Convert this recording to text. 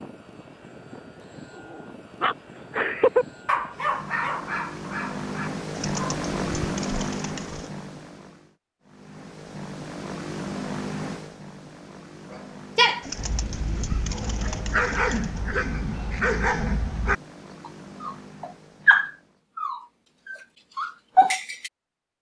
(no speech)